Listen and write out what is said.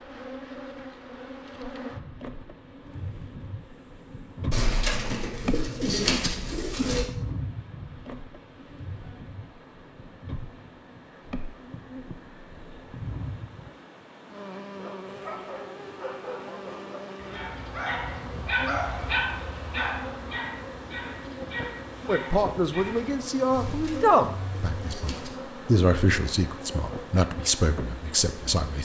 We're partners with him against the Arthur we've done. These are official secrets, Mark, not to be spoken of except this